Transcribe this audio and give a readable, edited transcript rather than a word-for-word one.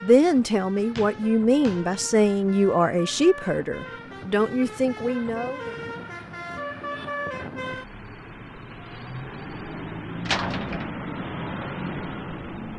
Then tell me what you mean by saying you are a sheep herder. Don't you think we know?